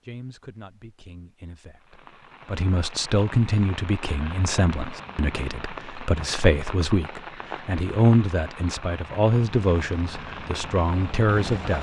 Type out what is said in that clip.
James could not be king in effect, but he must still continue to be king in semblance. But his faith was weak, and he owned that, in spite of all his devotions, the strong terrors of death